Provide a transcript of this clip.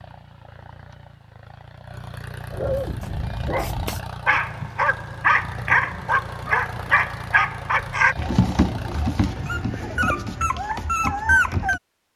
(no speech)